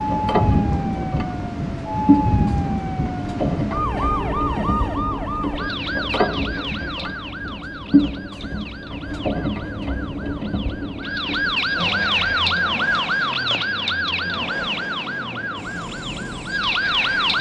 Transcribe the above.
(no speech)